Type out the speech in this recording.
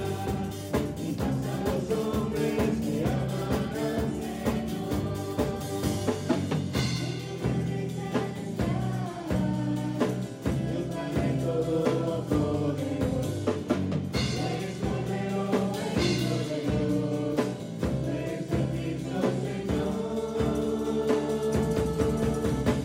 (no speech)